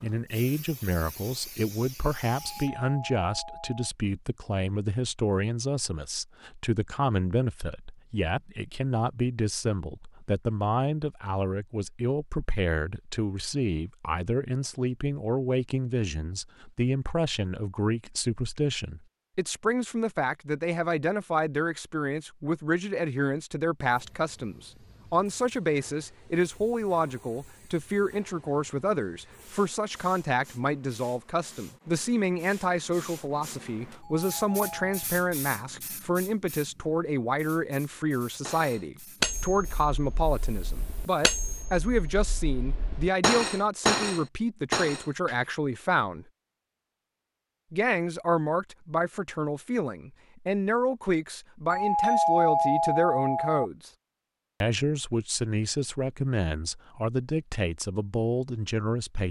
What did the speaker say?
In an age of miracles, it would perhaps be unjust to dispute the claim of the historian Zosimus to the common benefit, yet it cannot be dissembled that the mind of Alaric was ill prepared to receive, either in sleeping or waking visions, the impression of Greek superstition. It springs from the fact that they have identified their experience with rigid adherence to their past customs. On such a basis, it is wholly logical to fear intercourse with others, for such contact might dissolve custom. The seeming antisocial philosophy was a somewhat transparent mask for an impetus toward a wider and freer society, toward cosmopolitanism. But, as we have just seen, the ideal cannot simply repeat the traits which are actually found. Gangs are marked by fraternal feeling, and narrow cliques by intense loyalty to their own codes. Measures which Synesius recommends are the dictates of a bold and generous patriot.